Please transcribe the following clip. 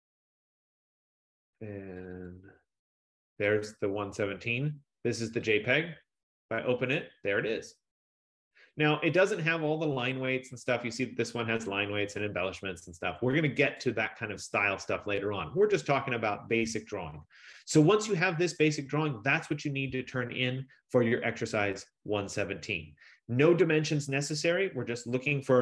And there's the 117. This is the JPEG. If I open it, there it is. Now, it doesn't have all the line weights and stuff. You see that this one has line weights and embellishments and stuff. We're going to get to that kind of style stuff later on. We're just talking about basic drawing. So once you have this basic drawing, that's what you need to turn in for your exercise 117. No dimensions necessary. We're just looking for